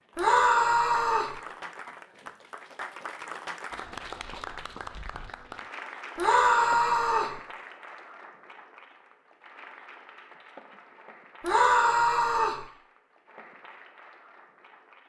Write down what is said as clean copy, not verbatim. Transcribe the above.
(no speech)